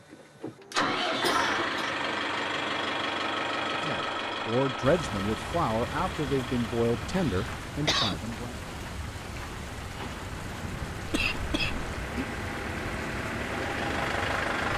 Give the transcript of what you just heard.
Or dredge them with flour after they've been boiled tender and fry them brown.